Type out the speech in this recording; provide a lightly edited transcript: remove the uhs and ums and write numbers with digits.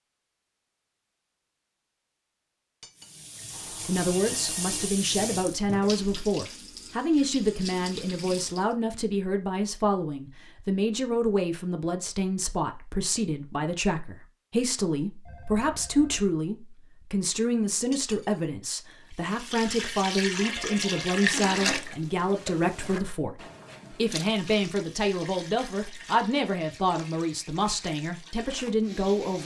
In other words, must have been shed about 10 hours before. Having issued the command in a voice loud enough to be heard by his following, the Major rode away from the blood-stained spot, preceded by the tracker. Hastily, perhaps too truly, construing the sinister evidence, the half-frantic father leaped into the bloody saddle and galloped direct for the fort. If it hadn't been for the tale of Old Duffer, I'd never have thought of Maurice the Mustanger. Temperature didn't go over